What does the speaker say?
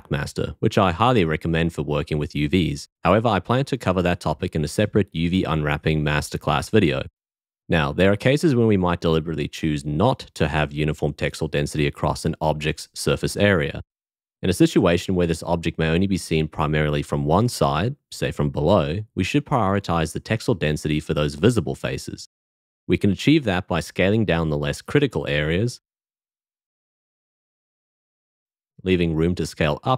Master, which I highly recommend for working with UVs. However, I plan to cover that topic in a separate UV unwrapping masterclass video. Now, there are cases when we might deliberately choose not to have uniform textile density across an object's surface area. In a situation where this object may only be seen primarily from one side, say from below, we should prioritize the textile density for those visible faces. We can achieve that by scaling down the less critical areas, leaving room to scale up